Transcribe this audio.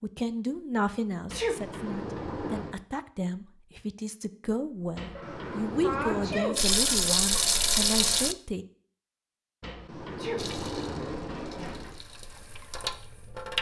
We can do nothing else, said Flint. Then attack them if it is to go well. You will go against the little one, and I safety.